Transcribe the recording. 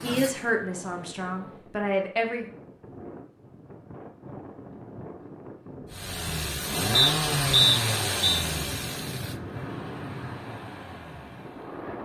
He is hurt, Miss Armstrong, but I have every...